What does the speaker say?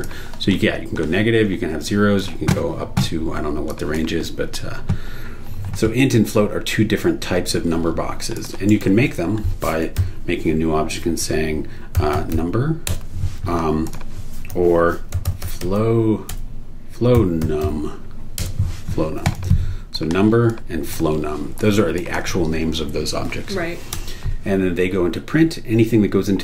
So yeah, you can go negative, you can have zeros, you can go up to, I don't know what the range is, but so int and float are two different types of number boxes, and you can make them by making a new object and saying number or flow num. So number and flow num, those are the actual names of those objects. Right. And then they go into print. Anything that goes into